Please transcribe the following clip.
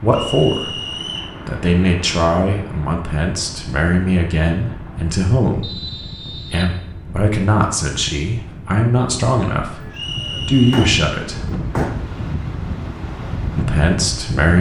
What for? That they may try a month hence to marry me again, and to whom? But I cannot, said she. I am not strong enough. Do you shut it. Month hence to marry